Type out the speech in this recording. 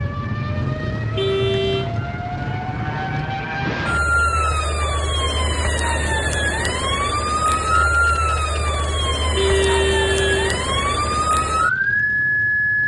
(no speech)